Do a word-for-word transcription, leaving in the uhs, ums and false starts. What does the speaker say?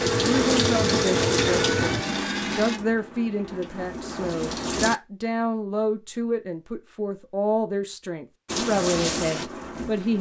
dug their feet into the packed snow, got down low to it, and put forth all their strength. Probably his head, but he